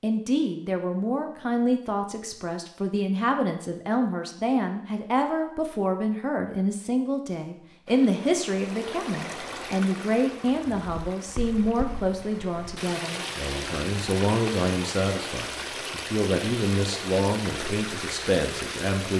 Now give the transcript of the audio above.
Indeed, there were more kindly thoughts expressed for the inhabitants of Elmhurst than had ever before been heard in a single day in the history of the county, and the great and the humble seemed more closely drawn together. So long as I am satisfied to feel that even this long and painful expanse is amply